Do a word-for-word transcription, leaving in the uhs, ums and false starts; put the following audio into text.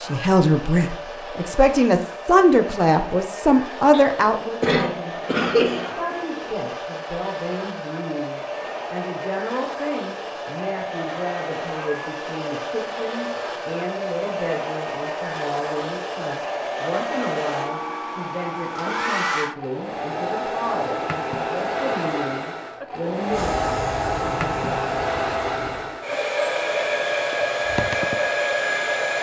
She held her breath, expecting a thunderclap or some other outward token. As a general thing, Matthew gravitated between the kitchen and the little bedroom off the hall where he slept. Once in a while, he ventured uncomfortably into the parlor or sitting room when the music.